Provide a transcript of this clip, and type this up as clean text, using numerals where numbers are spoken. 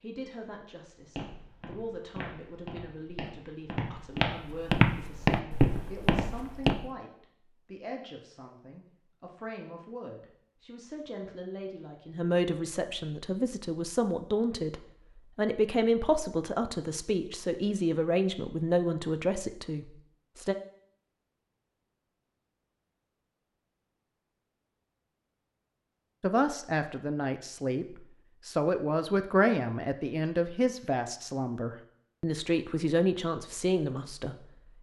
He did her that justice, though all the time it would have been a relief to believe her utterly unworthy of his esteem. It was something white, the edge of something, a frame of wood. She was so gentle and ladylike in her mode of reception that her visitor was somewhat daunted, and it became impossible to utter the speech so easy of arrangement with no one to address it to. Of us after the night's sleep, so it was with Graham at the end of his vast slumber. In the street was his only chance of seeing the master.